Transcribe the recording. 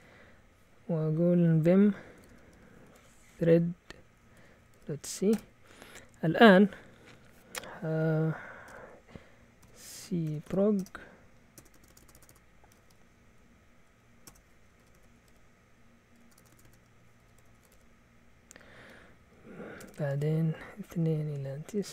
واقول vim thread.c. الآن cprog بعدين 2 إلى 9